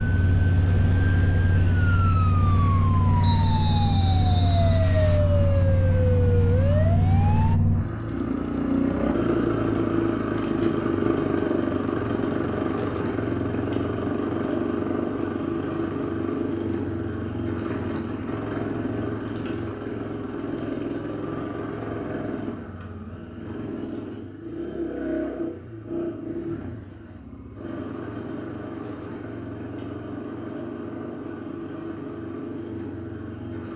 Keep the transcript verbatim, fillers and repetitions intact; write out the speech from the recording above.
(no speech)